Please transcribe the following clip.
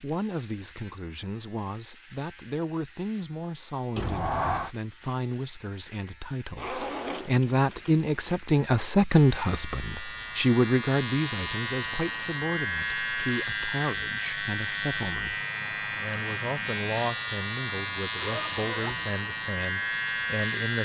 One of these conclusions was that there were things more solid in life than fine whiskers and a title, and that in accepting a second husband, she would regard these items as quite subordinate to a carriage and a settlement, and was often lost and mingled with rough boulders and sand, and in the